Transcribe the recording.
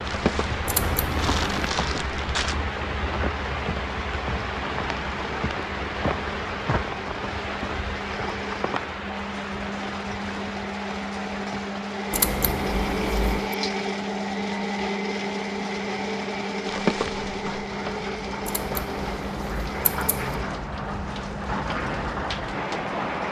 (no speech)